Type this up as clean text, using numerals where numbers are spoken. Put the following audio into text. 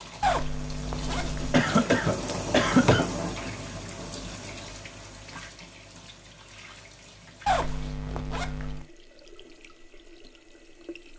(no speech)